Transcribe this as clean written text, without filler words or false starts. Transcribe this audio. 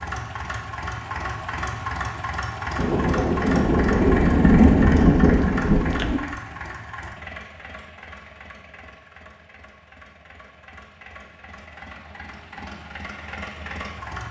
(no speech)